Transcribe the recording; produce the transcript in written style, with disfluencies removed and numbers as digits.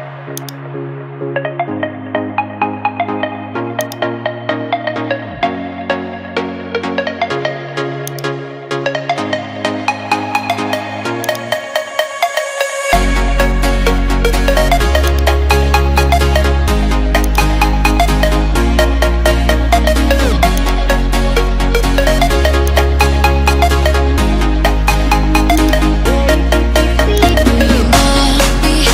(no speech)